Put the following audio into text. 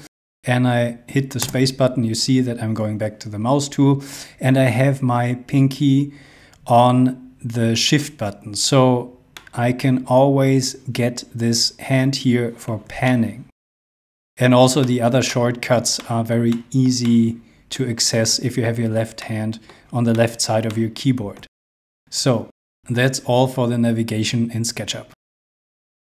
and I hit the space button, you see that I'm going back to the mouse tool, and I have my pinky on the shift button. So I can always get this hand here for panning. And also the other shortcuts are very easy to access if you have your left hand on the left side of your keyboard. So that's all for the navigation in SketchUp.